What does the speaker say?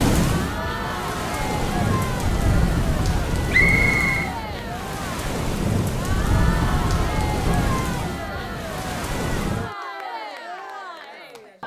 (no speech)